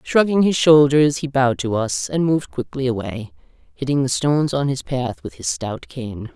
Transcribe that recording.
Shrugging his shoulders, he bowed to us and moved quickly away, hitting the stones on his path with his stout cane.